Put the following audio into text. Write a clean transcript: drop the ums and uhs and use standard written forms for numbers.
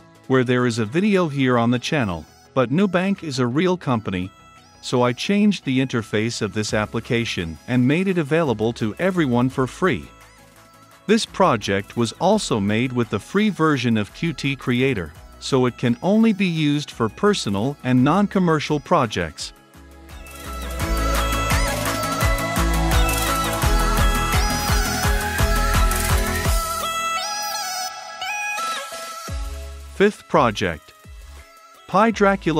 where there is a video here on the channel, but Nubank is a real company, so I changed the interface of this application and made it available to everyone for free. This project was also made with the free version of Qt Creator, so it can only be used for personal and non-commercial projects. Fifth project, PyDracula